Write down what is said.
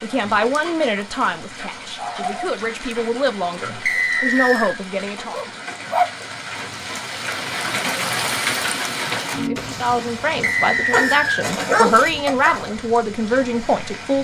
We can't buy 1 minute at a time with cash. If we could, rich people would live longer. There's no hope of getting it home. 50,000 frames by the transaction. We're hurrying and rattling toward the converging point at full